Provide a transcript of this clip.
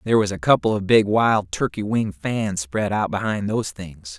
There was a couple of big Wild Turkey wing fans spread out behind those things.